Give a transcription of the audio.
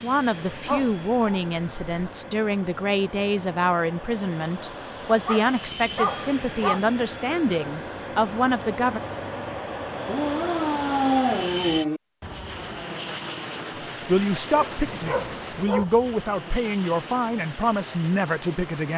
One of the few warning incidents during the grey days of our imprisonment was the unexpected sympathy and understanding of one of the Will you stop picketing? Will you go without paying your fine and promise never to picket again?